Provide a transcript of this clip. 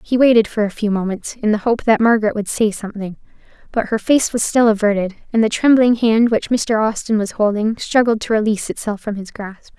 He waited for a few moments in the hope that Margaret would say something, but her face was still averted, and the trembling hand which Mr. Austen was holding struggled to release itself from his grasp.